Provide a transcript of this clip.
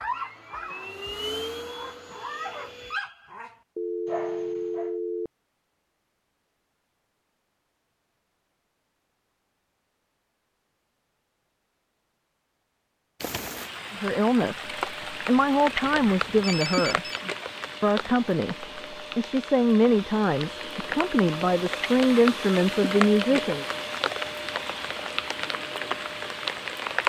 Her illness, and my whole time was given to her, for our company, and she sang many times, accompanied by the stringed instruments of the musicians.